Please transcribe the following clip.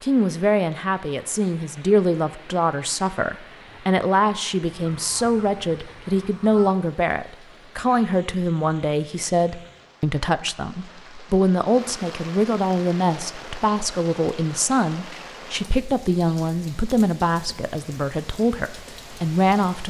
King was very unhappy at seeing his dearly loved daughter suffer, and at last she became so wretched that he could no longer bear it. Calling her to him one day, he said, "I'm going to touch them." But when the old snake had wriggled out of the nest to bask a little in the sun, she picked up the young ones and put them in a basket as the bird had told her, and ran off to